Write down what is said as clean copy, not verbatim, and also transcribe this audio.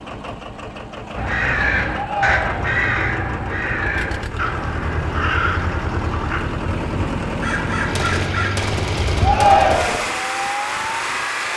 (no speech)